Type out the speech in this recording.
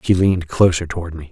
He leaned closer toward me.